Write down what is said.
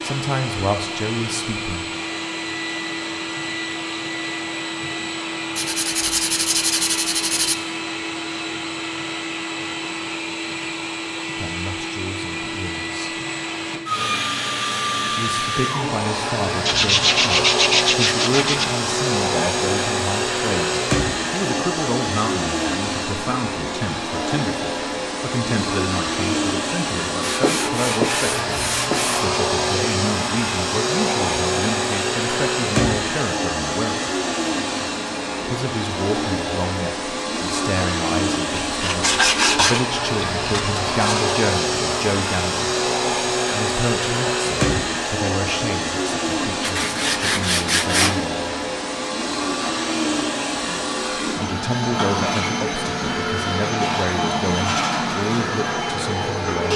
sometimes whilst Joe is sweeping. Their nostrils and ears. He is forbidden by his father to go to church, because the organ and singing there goes in life's praise. He was a crippled old mountain man with a profound contempt for tenderfoot, a contempt that in my case was accentuated by the fact that I wore spectacles, which at this day in known regions was usually held to indicate the defective moral character of my wearer. Because of his walk and his long neck, and staring eyes and big stomach, the village children called him Gamble Jones or Joe Gamble, and his parents were not so, for they were ashamed that such a creature should be known as an animal. And he tumbled over every obstacle because he never looked where he was going, or always looked to something below.